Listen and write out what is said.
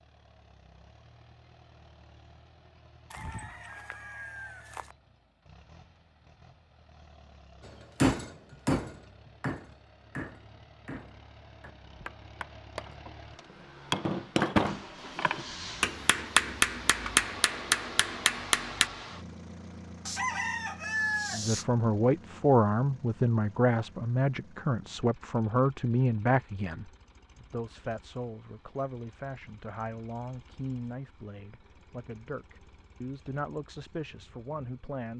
That from her white forearm, within my grasp, a magic current swept from her to me and back again. Those fat soles were cleverly fashioned to hide a long, keen knife blade, like a dirk. These did not look suspicious for one who planned